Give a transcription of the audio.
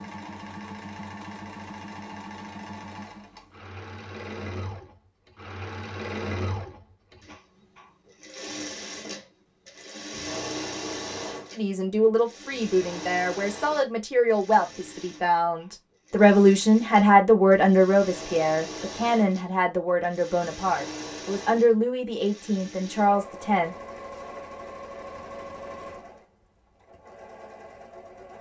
And do a little freebooting there, where solid material wealth is to be found. The Revolution had the word under Robespierre, but Cannon had the word under Bonaparte. It was under Louis XVIII and Charles X